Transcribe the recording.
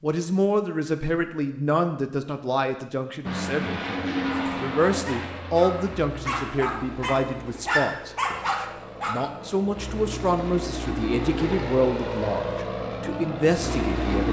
What is more, there is apparently none that does not lie at the junction of several canyons. Conversely, all of the junctions appear to be provided with spots. Not so much to astronomers as to the educated world at large, to investigate the evidence